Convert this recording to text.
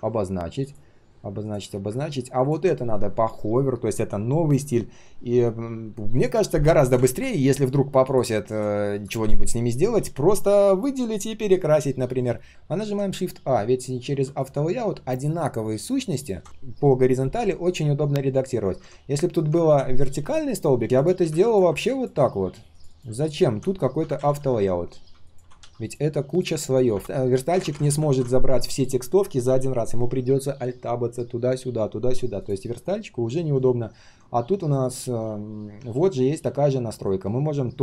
обозначить. А вот это надо по ховеру, то есть это новый стиль. И мне кажется, гораздо быстрее, если вдруг попросят чего-нибудь с ними сделать, просто выделить и перекрасить, например. А нажимаем Shift-A, ведь через автолейаут одинаковые сущности по горизонтали очень удобно редактировать. Если бы тут было вертикальный столбик, я бы это сделал вообще вот так вот. Зачем? Тут какой-то автолейаут. Ведь это куча слоев. Верстальщик не сможет забрать все текстовки за один раз. Ему придется альтабаться туда-сюда, туда-сюда. То есть верстальщику уже неудобно. А тут у нас вот же есть такая же настройка. Мы можем